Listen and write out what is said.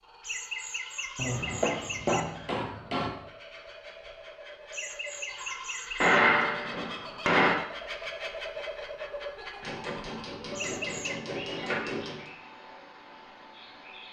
(no speech)